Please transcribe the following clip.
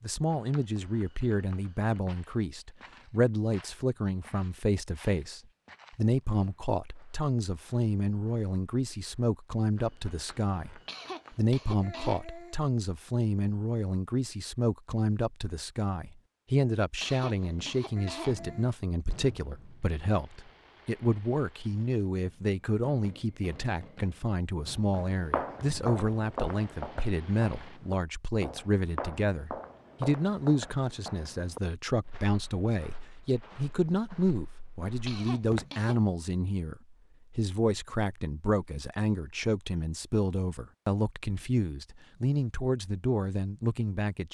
The small images reappeared and the babble increased, red lights flickering from face to face. The napalm caught. Tongues of flame and roiling, greasy smoke climbed up to the sky. The napalm caught. Tongues of flame and roiling, greasy smoke climbed up to the sky. He ended up shouting and shaking his fist at nothing in particular, but it helped. It would work, he knew, if they could only keep the attack confined to a small area. This overlapped a length of pitted metal, large plates riveted together. He did not lose consciousness as the truck bounced away, yet he could not move. Why did you lead those animals in here? His voice cracked and broke as anger choked him and spilled over. I looked confused, leaning towards the door, then looking back at